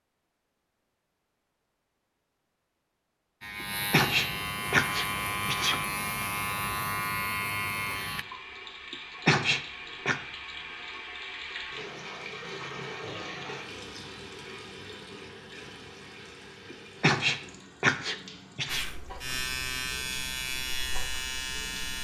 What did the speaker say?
(no speech)